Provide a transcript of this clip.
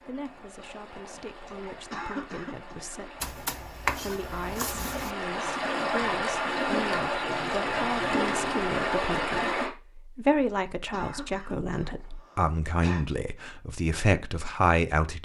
The neck was a sharpened stick on which the pumpkin head was set, and the eyes, ears, nose, and mouth were carved in the skin of the pumpkin, very like a child's jack-o'-lantern. Unkindly of the effect of high-altitude